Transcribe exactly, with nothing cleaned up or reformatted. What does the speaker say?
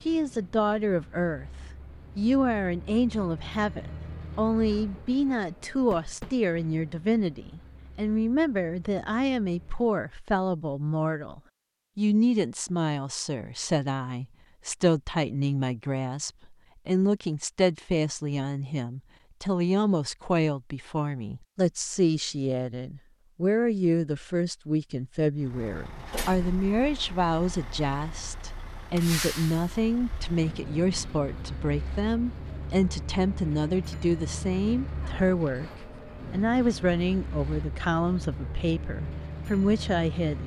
She is a daughter of earth. You are an angel of heaven. Only be not too austere in your divinity, and remember that I am a poor, fallible mortal." "You needn't smile, sir," said I, still tightening my grasp, and looking steadfastly on him till he almost quailed before me. "Let's see," she added. "Where are you the first week in February? Are the marriage vows a jest? And is it nothing to make it your sport to break them, and to tempt another to do the same?" Her work, and I was running over the columns of a paper from which I had